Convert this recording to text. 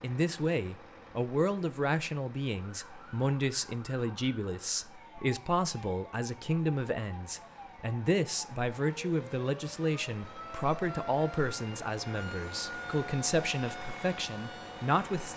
In this way, a world of rational beings, mundus intelligibilis, is possible as a kingdom of ends, and this by virtue of the legislation proper to all persons as members. Conception of perfection, notwithstanding